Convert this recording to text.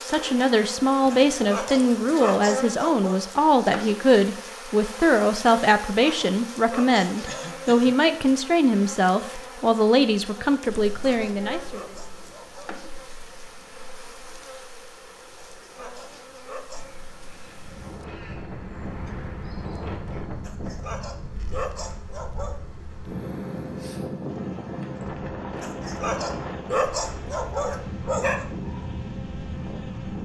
Such another small basin of thin gruel as his own was all that he could, with thorough self-approbation, recommend, though he might constrain himself, while the ladies were comfortably clearing the nicer.